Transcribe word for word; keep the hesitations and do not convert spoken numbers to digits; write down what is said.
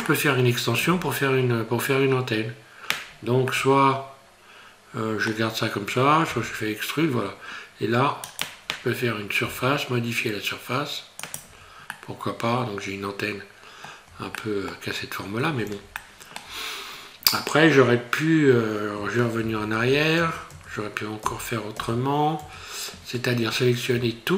On peut faire une extension pour faire une, pour faire une antenne. Donc soit euh, je garde ça comme ça, soit je fais extrude, voilà. Et là, je peux faire une surface, modifier la surface. Pourquoi pas, donc j'ai une antenne un peu qu'à cette forme-là, mais bon. Après, j'aurais pu, euh, je vais revenir en arrière, j'aurais pu encore faire autrement, c'est-à-dire sélectionner tout.